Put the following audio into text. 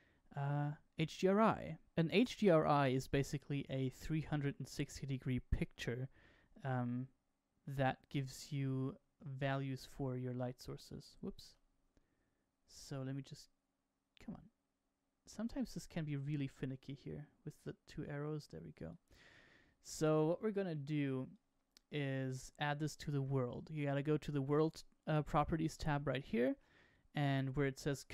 HDRI. An HDRI is basically a 360-degree picture that gives you values for your light sources. Whoops. So let me just, come on. Sometimes this can be really finicky here with the 2 arrows. There we go. So what we're gonna do is add this to the world. You gotta go to the world properties tab right here, and where it says